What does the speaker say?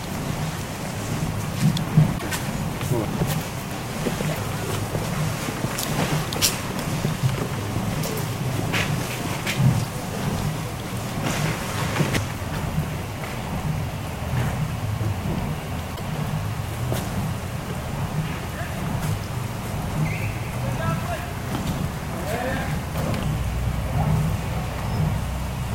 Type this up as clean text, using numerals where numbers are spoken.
(no speech)